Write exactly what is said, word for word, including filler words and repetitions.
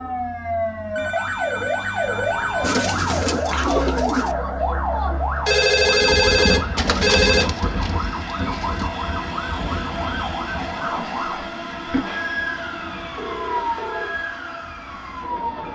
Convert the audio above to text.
(no speech)